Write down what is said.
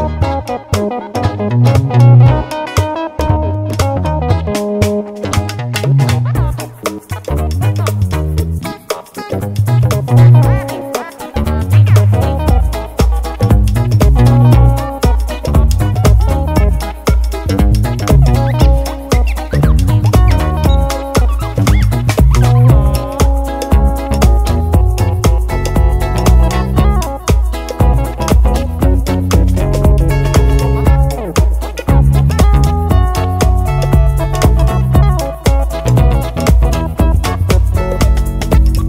(no speech)